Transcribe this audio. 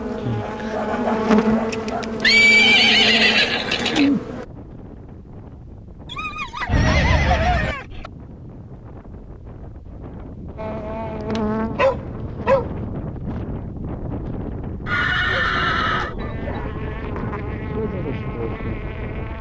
(no speech)